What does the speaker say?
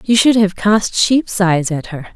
You should have cast sheep's eyes at her.